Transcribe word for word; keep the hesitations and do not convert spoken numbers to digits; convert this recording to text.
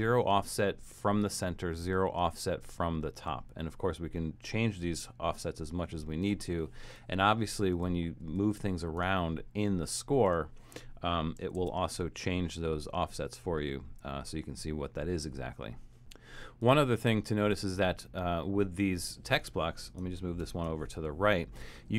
Zero offset from the center, zero offset from the top. And of course we can change these offsets as much as we need to. And obviously when you move things around in the score, um, it will also change those offsets for you, uh, so you can see what that is exactly. One other thing to notice is that uh, with these text blocks, let me just move this one over to the right, you